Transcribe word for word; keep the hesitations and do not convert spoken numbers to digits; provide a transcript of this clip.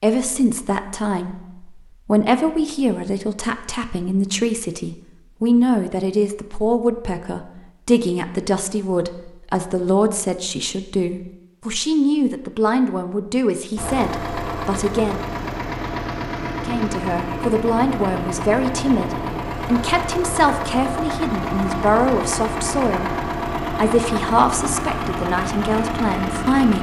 Ever since that time, whenever we hear a little tap-tapping in the Tree City, we know that it is the poor woodpecker digging at the dusty wood, as the Lord said she should do. For she knew that the blind one would do as he said. But again came to her, for the blind worm was very timid, and kept himself carefully hidden in his burrow of soft soil, as if he half suspected the nightingale's plans. Climbing